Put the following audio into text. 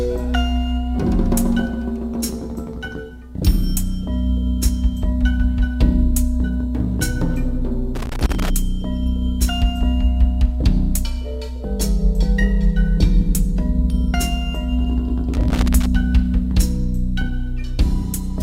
(no speech)